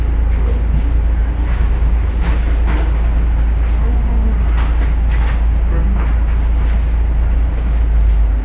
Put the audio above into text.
(no speech)